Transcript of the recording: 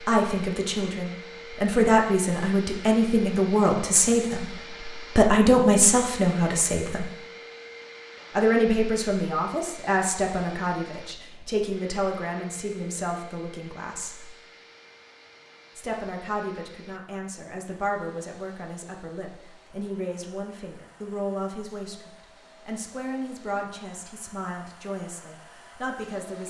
I think of the children, and for that reason I would do anything in the world to save them. But I don't myself know how to save them. Are there any papers from the office? Asked Stepan Arkadyevich, taking the telegram and seating himself at the looking-glass. Stepan Arkadyevich could not answer, as the barber was at work on his upper lip, and he raised one finger, the roll of his waistcoat, and squaring his broad chest, he smiled joyously, not because there was